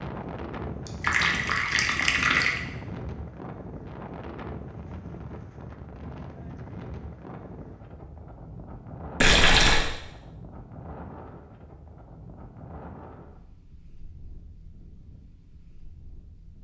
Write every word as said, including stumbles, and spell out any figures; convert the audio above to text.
(no speech)